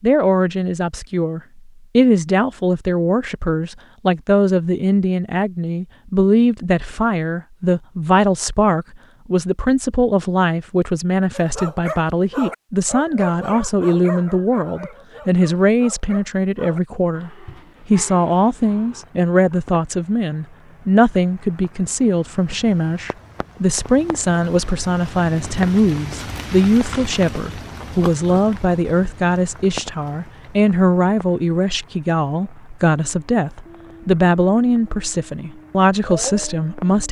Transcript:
Their origin is obscure. It is doubtful if their worshippers, like those of the Indian Agni, believed that fire, the vital spark, was the principle of life which was manifested by bodily heat. The sun god also illumined the world, and his rays penetrated every quarter. He saw all things and read the thoughts of men. Nothing could be concealed from Shamash. The spring sun was personified as Tammuz, the youthful shepherd, who was loved by the earth goddess Ishtar and her rival Ereshkigal, goddess of death, the Babylonian Persephone. Logical system must